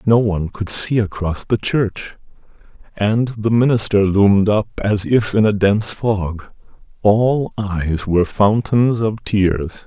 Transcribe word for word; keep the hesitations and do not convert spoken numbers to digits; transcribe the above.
No one could see across the church, and the minister loomed up as if in a dense fog. All eyes were fountains of tears.